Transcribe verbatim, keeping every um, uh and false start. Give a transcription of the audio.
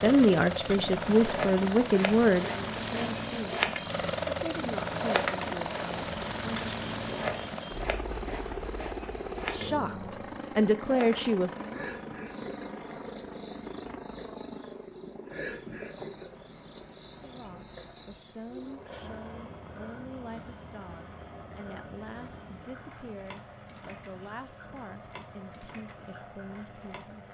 Then the archbishop whispered a wicked word against Jesus, but they did not hear what he was saying. Shocked, and declared she was wrong. The sun shone only like a star, and at last disappeared like the last spark in a piece of burned paper.